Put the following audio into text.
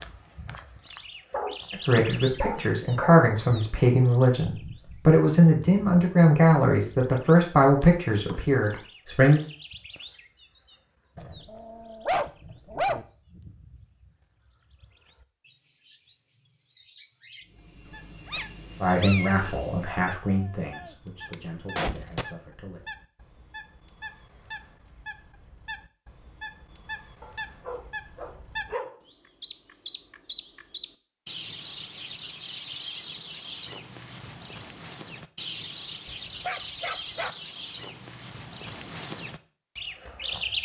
decorated with pictures and carvings from his pagan religion. But it was in the dim underground galleries that the first Bible pictures appeared. Spring. Thriving raffle of half-green things which the gentle reader has suffered to live.